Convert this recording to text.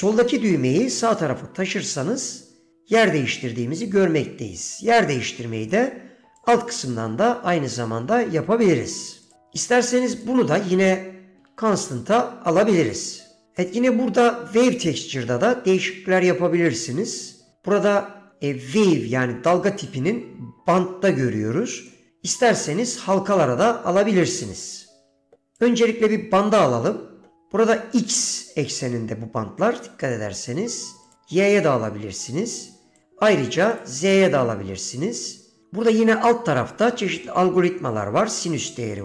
Soldaki düğmeyi sağ tarafa taşırsanız yer değiştirdiğimizi görmekteyiz. Yer değiştirmeyi de alt kısımdan da aynı zamanda yapabiliriz. İsterseniz bunu da yine Constant'a alabiliriz. Evet, yine burada Wave Texture'da da değişiklikler yapabilirsiniz. Burada Wave yani dalga tipinin bantta görüyoruz. İsterseniz halkalara da alabilirsiniz. Öncelikle bir banda alalım. Burada X ekseninde bu bantlar, dikkat ederseniz Y'ye de alabilirsiniz. Ayrıca Z'ye de alabilirsiniz. Burada yine alt tarafta çeşitli algoritmalar var. Sinüs değeri